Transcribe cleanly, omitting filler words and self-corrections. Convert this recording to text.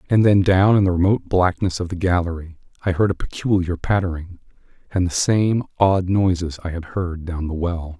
And then down in the remote blackness of the gallery, I heard a peculiar pattering, and the same odd noises I had heard down the well.